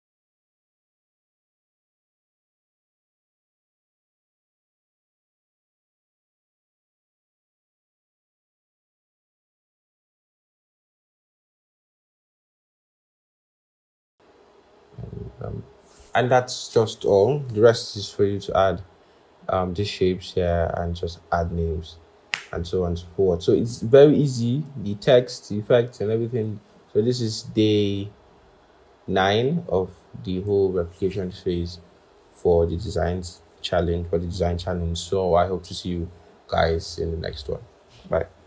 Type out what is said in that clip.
And that's just all. The rest is for you to add these shapes here and just add names and so on and so forth. So it's very easy, the text, the effects and everything. So this is day 9 of the whole replication phase for the design challenge. So I hope to see you guys in the next one. Bye.